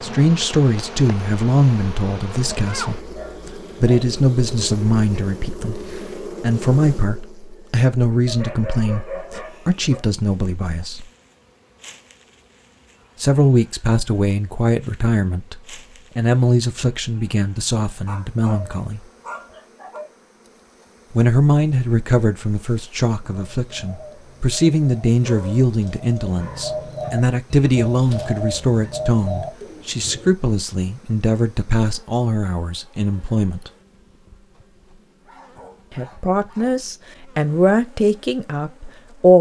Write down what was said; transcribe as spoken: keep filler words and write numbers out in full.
Strange stories, too, have long been told of this castle, but it is no business of mine to repeat them, and for my part, I have no reason to complain. Our chief does nobly by us. Several weeks passed away in quiet retirement, and Emily's affliction began to soften into melancholy. When her mind had recovered from the first shock of affliction, perceiving the danger of yielding to indolence, and that activity alone could restore its tone, she scrupulously endeavoured to pass all her hours in employment. Her partners and were taking up